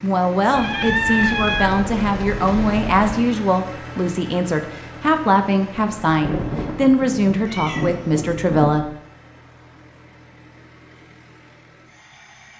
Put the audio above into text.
Well, well, it seems you are bound to have your own way as usual, Lucy answered, half laughing, half sighing, then resumed her talk with Mr. Travilla.